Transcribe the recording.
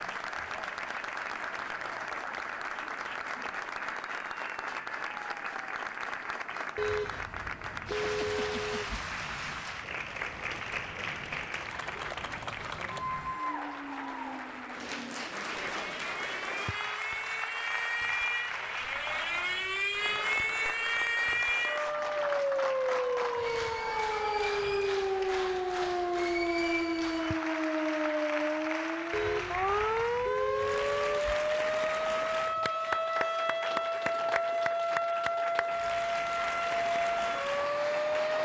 (no speech)